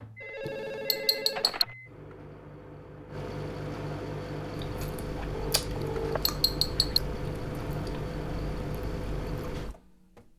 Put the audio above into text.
(no speech)